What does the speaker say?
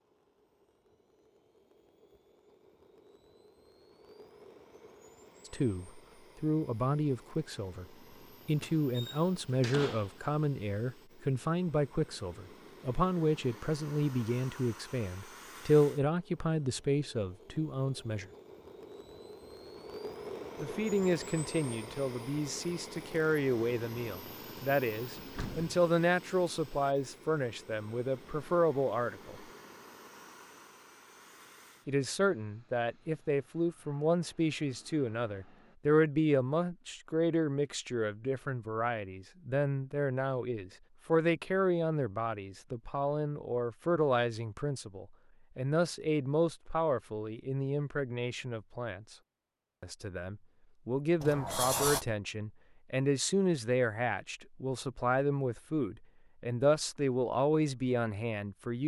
Tube through a body of quicksilver into an ounce measure of common air confined by quicksilver, upon which it presently began to expand, till it occupied the space of 2-ounce measure. The feeding is continued till the bees cease to carry away the meal, that is, until the natural supplies furnish them with a preferable article. It is certain that if they flew from one species to another, there would be a much greater mixture of different varieties than there now is, for they carry on their bodies the pollen or fertilizing principle, and thus aid most powerfully in the impregnation of plants. As to them, will give them proper attention, and as soon as they are hatched, will supply them with food, and thus they will always be on hand for use.